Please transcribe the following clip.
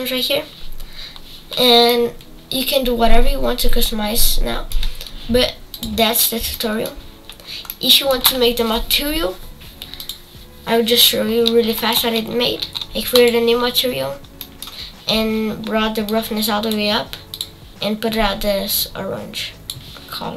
right here, and you can do whatever you want to customize now, but that's the tutorial. If you want to make the material, I will just show you really fast what it made. I created a new material and brought the roughness all the way up and put it out this orange color.